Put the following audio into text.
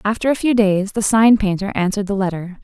After a few days, the sign painter answered the letter.